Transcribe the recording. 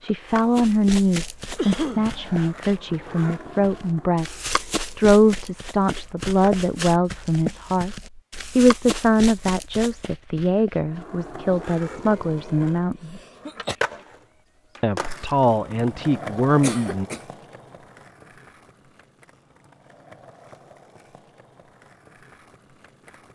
She fell on her knees and snatched from the kerchief from her throat and breast, strove to staunch the blood that welled from his heart. He was the son of that Joseph the Jaeger who was killed by the smugglers in the mountains. Tall, antique, worm-eaten.